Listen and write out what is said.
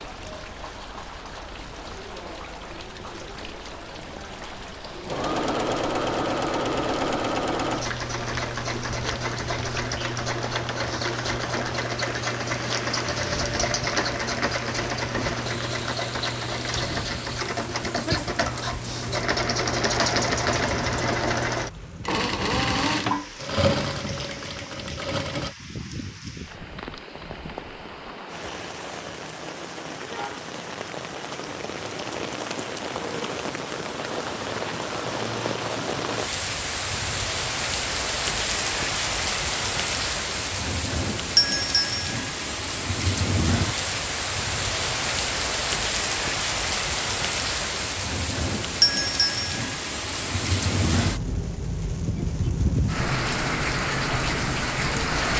(no speech)